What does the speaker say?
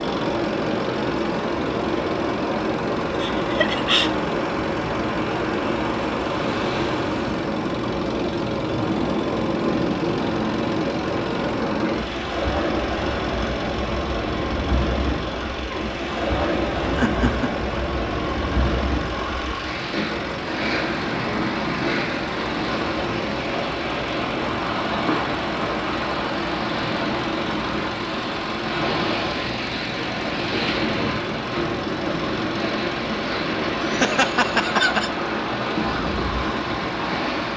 (no speech)